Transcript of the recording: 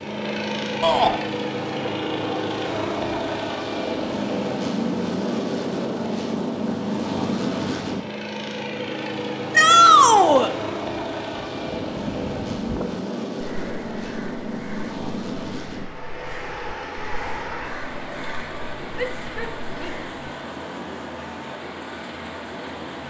Oh! No!